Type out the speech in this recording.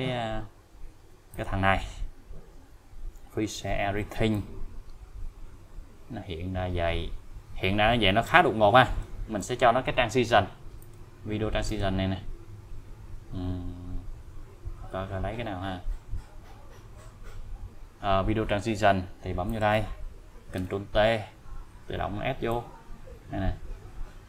cái thằng này Freeze Everything nó hiện ra vậy, nó khá đột ngột ha. Mình sẽ cho nó cái transition, video transition này nè, coi lấy cái nào ha. Video transition thì bấm vô đây, Ctrl T tự động ép vô đây nè,